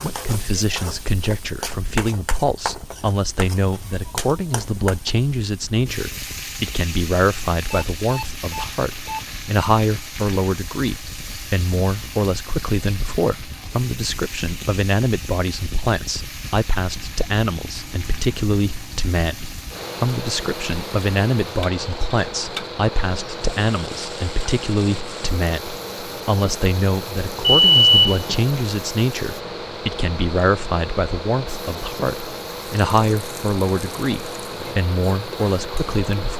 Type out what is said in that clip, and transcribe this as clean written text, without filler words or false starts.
What can physicians conjecture from feeling the pulse, unless they know that according as the blood changes its nature, it can be rarefied by the warmth of the heart in a higher or lower degree, and more or less quickly than before? From the description of inanimate bodies and plants, I passed to animals, and particularly to man. From the description of inanimate bodies and plants, I passed to animals, and particularly to man. Unless they know that according as the blood changes its nature, it can be rarefied by the warmth of the heart in a higher or lower degree, and more or less quickly than before.